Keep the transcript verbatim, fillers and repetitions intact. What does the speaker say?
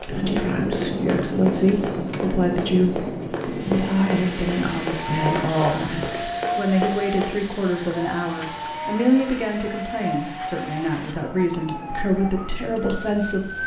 "Twenty times, your Excellency," replied the Jew. "I have been an honest man all." When they had waited three quarters of an hour, Amelia began to complain, certainly not without reason, of the terrible sense of